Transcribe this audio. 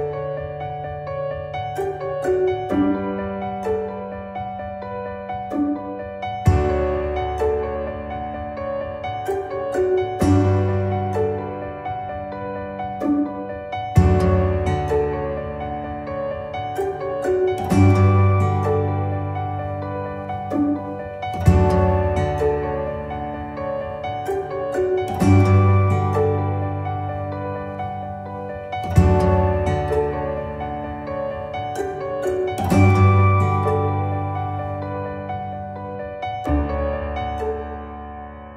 (no speech)